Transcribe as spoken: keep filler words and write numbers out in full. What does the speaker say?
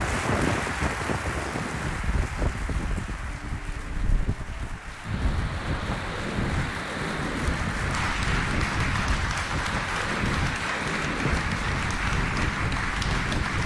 (no speech)